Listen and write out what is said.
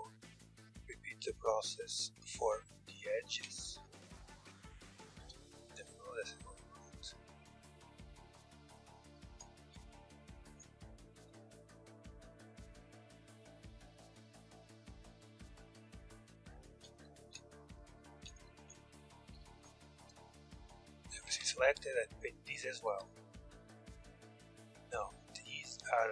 Repeat the process for the edges. Everything selected, and paint these as well. Now these are